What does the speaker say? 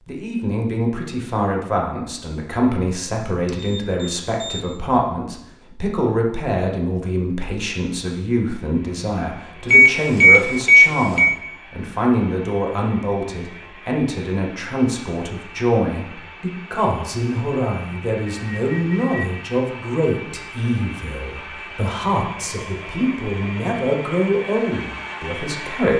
The evening being pretty far advanced, and the company separated into their respective apartments, Pickle repaired in all the impatience of youth and desire to the chamber of his charmer, and finding the door unbolted, entered in a transport of joy. Because in Horai there is no knowledge of great evil, the hearts of the people never grow old. Of his character